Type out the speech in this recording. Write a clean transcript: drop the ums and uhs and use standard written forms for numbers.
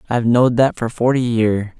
I've known that for 40 years.